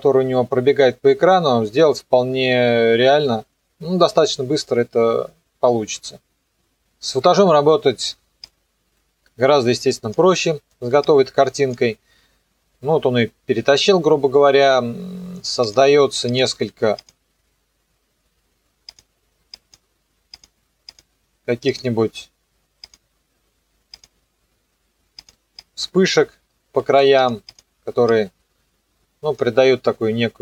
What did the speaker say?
который у него пробегает по экрану, сделать вполне реально. Ну, достаточно быстро это получится. С футажом работать гораздо, естественно, проще с готовой картинкой. Ну, вот он и перетащил, грубо говоря. Создается несколько каких-нибудь вспышек по краям, которые, ну, придают такую некую